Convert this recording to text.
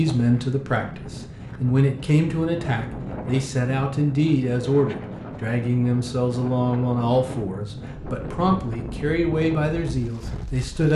these men to the practice, and when it came to an attack, they set out indeed as ordered, dragging themselves along on all fours, but promptly, carried away by their zeal, they stood